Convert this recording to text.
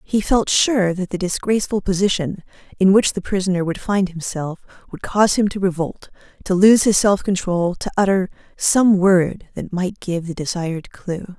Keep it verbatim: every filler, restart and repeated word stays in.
He felt sure that the disgraceful position in which the prisoner would find himself would cause him to revolt, to lose his self-control, to utter some word that might give the desired clue.